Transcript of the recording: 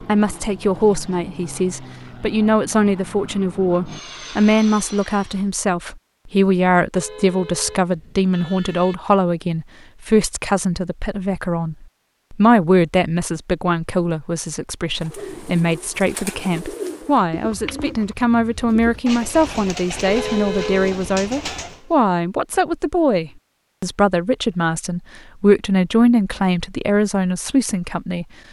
"I must take your horse, mate," he says, "but you know it's only the fortune of war. A man must look after himself." Here we are at this devil-discovered, demon-haunted old hollow again, first cousin to the pit of Acheron. "My word, that Mrs. Big One Cooler," was his expression, and made straight for the camp. "Why, I was expecting to come over to America myself one of these days when all the dairy was over. Why, what's up with the boy?" His brother Richard Marston worked an adjoining claim to the Arizona Sluicing Company,